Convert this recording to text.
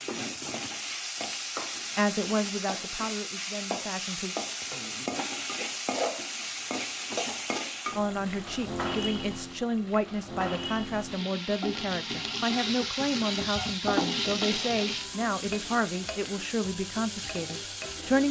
As it was without the powder, it was then fastened on her cheeks, giving its chilling whiteness by the contrast a more deadly character. I have no claim on the house and garden, though they say, now it is Harvey, it will surely be confiscated. Turning